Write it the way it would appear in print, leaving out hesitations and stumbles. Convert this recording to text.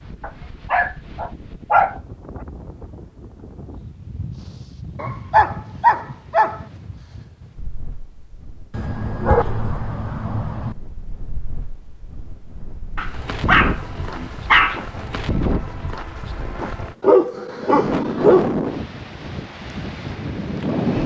(no speech)